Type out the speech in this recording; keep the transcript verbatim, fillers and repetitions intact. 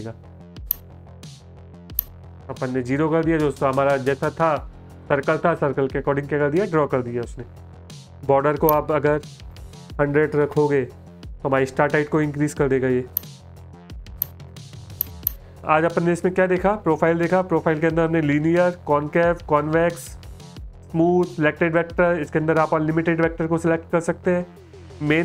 अपन ने जीरो कर दिया दोस्तों, हमारा जैसा था सर्कल था, सर्कल के अकॉर्डिंग क्या कर दिया, ड्रॉ कर दिया उसने। बॉर्डर को आप अगर हंड्रेड रखोगे तो हमारी स्टार्ट हाइट को इंक्रीज़ कर देगा ये। आज अपन ने इसमें क्या देखा, प्रोफाइल देखा। प्रोफाइल के अंदर हमने linear, concave, convex, smooth, selected vector, इसके अंदर आप अनलिमिटेड वेक्टर को सिलेक्ट कर सकते हैं। मेन